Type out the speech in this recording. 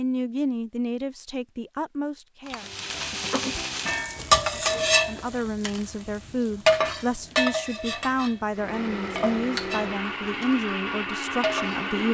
In New Guinea, the natives take the utmost care and other remains of their food, lest these should be found by their enemies and used by them for the injury or destruction of the